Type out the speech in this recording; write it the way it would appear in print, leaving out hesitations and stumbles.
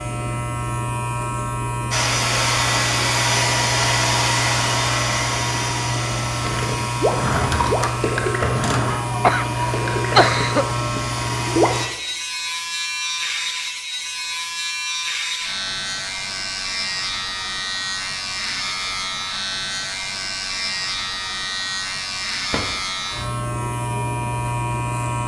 (no speech)